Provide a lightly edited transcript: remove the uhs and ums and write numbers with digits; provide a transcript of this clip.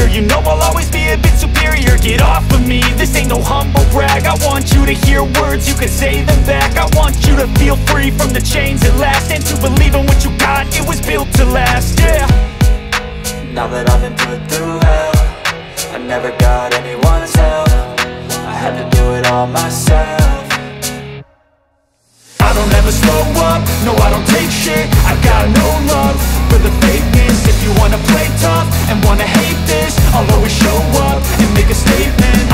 You know I'll always be a bit superior. Get off of me, this ain't no humble brag. I want you to hear words, you can say them back. I want you to feel free from the chains at last, and to believe in what you got, it was built to last, yeah. Now that I've been put through hell, I never got anyone's help. I had to do it all myself. I don't ever slow up, no I don't take shit. I've got no love for the fakeness. If you wanna play tough and wanna hate this, I'll always show up and make a statement.